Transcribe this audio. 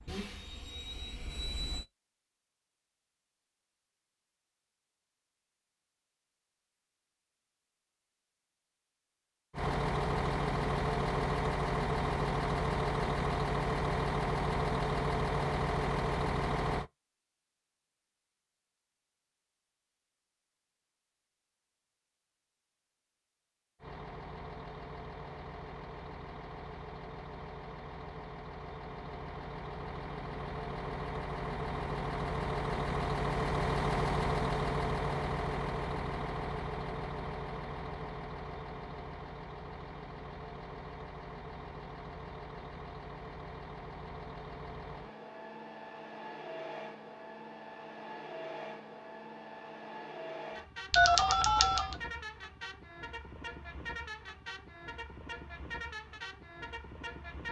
(no speech)